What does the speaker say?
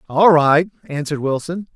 "All right," answered Wilson.